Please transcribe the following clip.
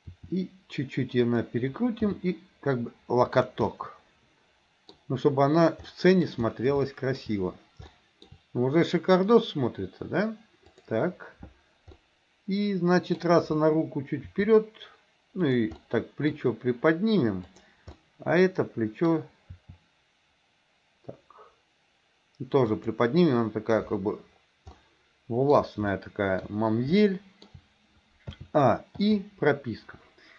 И чуть-чуть ее перекрутим и как бы локоток. Ну, чтобы она в сцене смотрелась красиво. Ну, уже шикардос смотрится, да? Так. И, значит, раз она руку чуть вперед, ну и так плечо приподнимем, а это плечо так, тоже приподнимем, она такая как бы властная такая мамзель. И прописка.